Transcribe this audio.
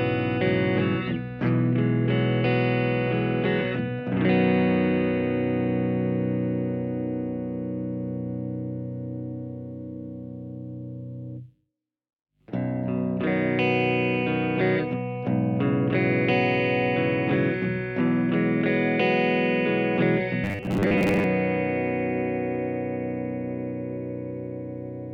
(no speech)